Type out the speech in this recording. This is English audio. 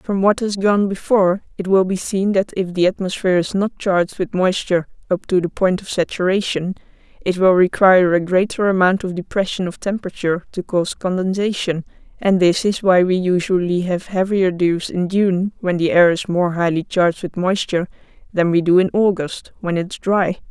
From what has gone before, it will be seen that if the atmosphere is not charged with moisture up to the point of saturation, it will require a greater amount of depression of temperature to cause condensation, and this is why we usually have heavier dews in June when the air is more highly charged with moisture than we do in August when it's dry.